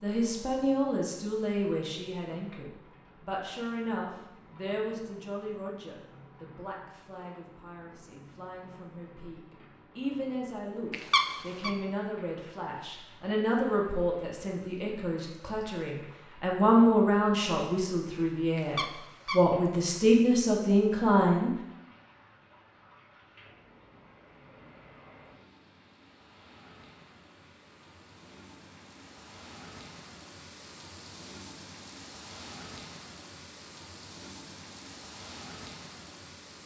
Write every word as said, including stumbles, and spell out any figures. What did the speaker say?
The Hispaniola still lay where she had anchored, but sure enough, there was the Jolly Roger, the black flag of piracy flying from her peak. Even as I looked, there came another red flash, and another report that sent the echoes clattering, and one more round shot whistled through the air. What with the steepness of the incline,